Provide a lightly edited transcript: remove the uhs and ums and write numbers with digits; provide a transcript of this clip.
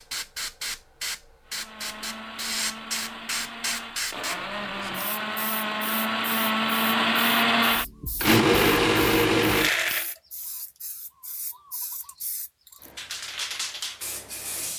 (no speech)